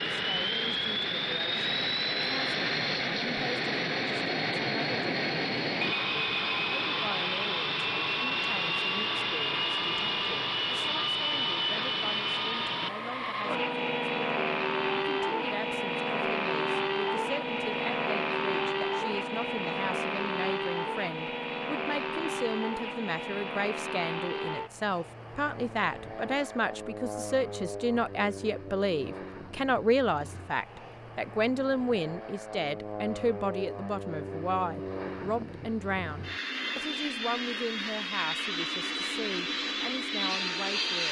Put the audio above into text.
A grave scandal in itself. Partly that, but as much because the searchers do not as yet believe, cannot realise the fact, that Gwendolyn Wynne is dead and her body at the bottom of the Wye, robbed and drowned. But it is one within her house he wishes to see, and is now on the way to it.